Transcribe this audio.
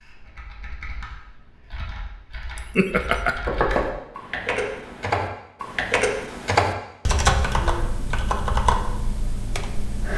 (no speech)